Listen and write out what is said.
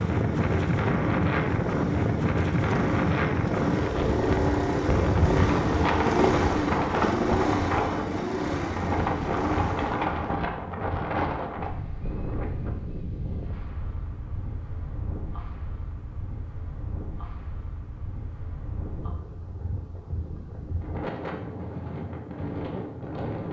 (no speech)